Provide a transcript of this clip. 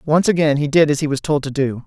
Once again he did as he was told to do.